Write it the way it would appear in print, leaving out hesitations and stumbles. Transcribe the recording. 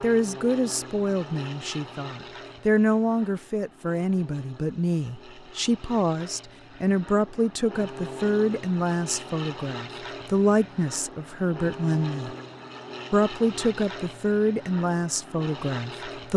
They're as good as spoiled now, she thought. They're no longer fit for anybody but me. She paused and abruptly took up the third and last photograph, the likeness of Herbert Linley.